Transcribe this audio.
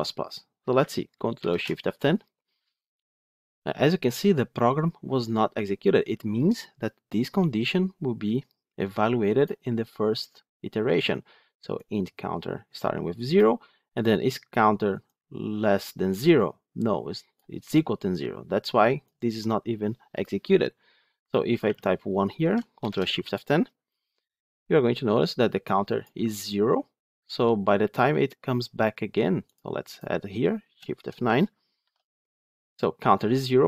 So let's see, Ctrl Shift F10. As you can see, the program was not executed. It means that this condition will be evaluated in the first iteration. So int counter starting with 0, and then is counter less than 0? No, it's equal to 0. That's why this is not even executed. So if I type 1 here, Ctrl Shift F10, you're going to notice that the counter is 0. So by the time it comes back again, so let's add here, Shift F9. So counter is 0.